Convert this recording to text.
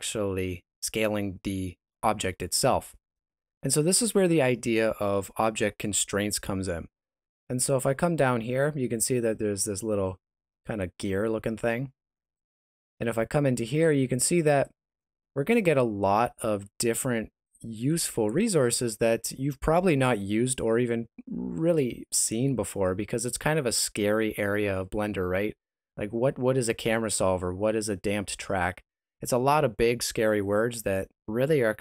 actually scaling the object itself. And so this is where the idea of object constraints comes in. And so if I come down here, you can see that there's this little kind of gear looking thing. And if I come into here, you can see that we're going to get a lot of different useful resources that you've probably not used or even really seen before, because it's kind of a scary area of Blender, right? Like what is a camera solver? What is a damped track? It's a lot of big scary words that really are